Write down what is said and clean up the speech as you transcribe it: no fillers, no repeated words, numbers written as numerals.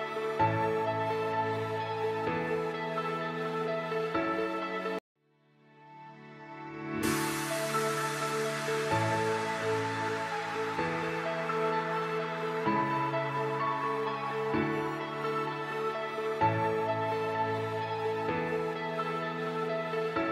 (no speech)